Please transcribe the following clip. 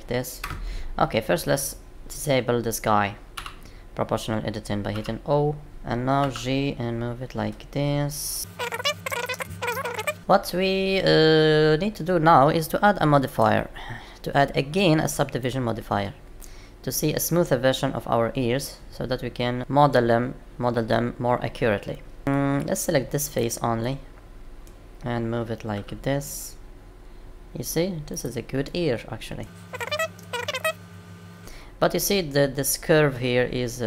this. Okay, first let's disable this guy, proportional editing, by hitting O, and now G, and move it like this. What we need to do now is to add a modifier, to add again a subdivision modifier, to see a smoother version of our ears, so that we can model them more accurately. Let's select this face only and move it like this. You see, this is a good ear actually. But you see that this curve here is